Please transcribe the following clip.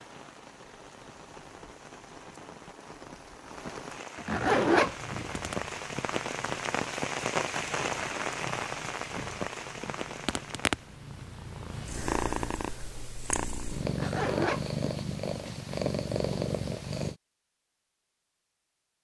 (no speech)